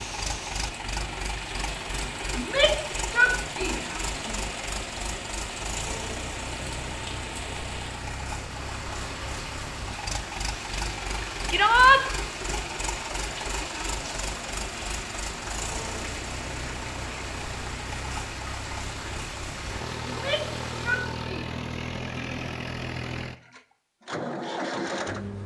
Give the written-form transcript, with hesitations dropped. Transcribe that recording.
Get on!